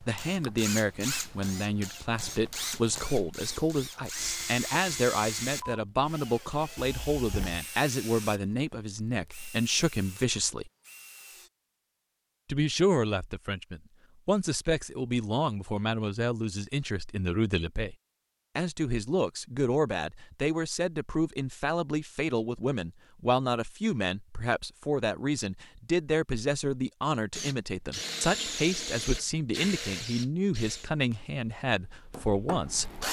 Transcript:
The hand of the American, when Lanyard clasped it, was cold as ice, and as their eyes met, that abominable cough laid hold of the man, as it were by the nape of his neck, and shook him viciously. "To be sure," laughed the Frenchman, "one suspects it will be long before Mademoiselle loses interest in the Rue de la Paix." As to his looks, good or bad, they were said to prove infallibly fatal with women, while not a few men, perhaps for that reason, did their possessor the honor to imitate them. Such haste as would seem to indicate he knew his cunning hand had, for once,